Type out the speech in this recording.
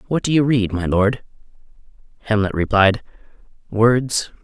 "What do you read, my lord?" Hamlet replied, "Words